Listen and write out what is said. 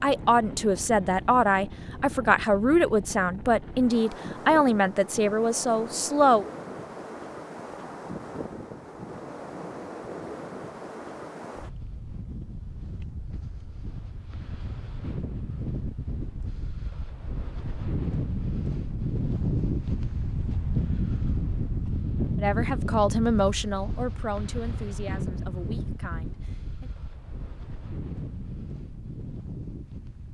I oughtn't to have said that, ought I? I forgot how rude it would sound, but indeed, I only meant that Saber was so slow. Never have called him emotional or prone to enthusiasms of a weak kind.